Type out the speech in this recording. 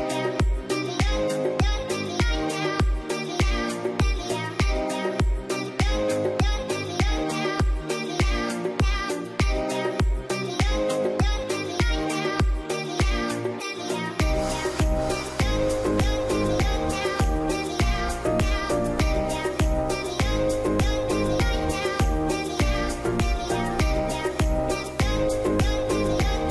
(no speech)